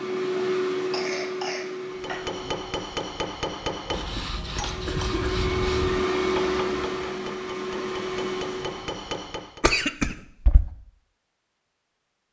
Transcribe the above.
(no speech)